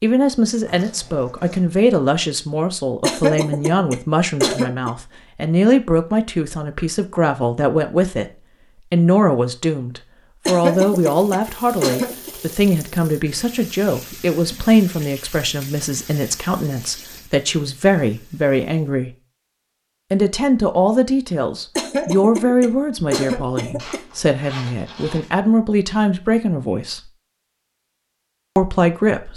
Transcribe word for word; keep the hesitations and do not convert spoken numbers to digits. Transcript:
Even as Missus Ennet spoke, I conveyed a luscious morsel of filet mignon with mushrooms to my mouth, and nearly broke my tooth on a piece of gravel that went with it. And Nora was doomed, for although we all laughed heartily, the thing had come to be such a joke, it was plain from the expression of Missus Ennet's countenance that she was very, very angry. "And attend to all the details. Your very words, my dear Pauline," said Henriette, with an admirably timed break in her voice. "Four-ply grip,"